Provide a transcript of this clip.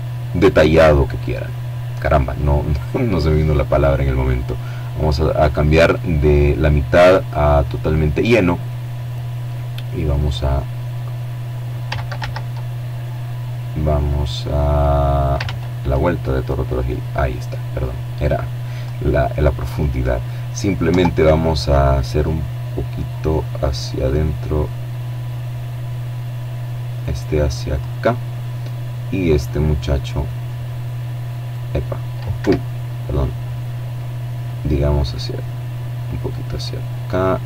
detallado que quieran. Caramba, no se me vino la palabra en el momento. Vamos a cambiar de la mitad a totalmente lleno y vamos a la vuelta de Toro Gil. Ahí está, perdón, era la profundidad. Simplemente vamos a hacer un poquito hacia adentro, hacia acá, y este muchacho, perdón, digamos un poquito hacia acá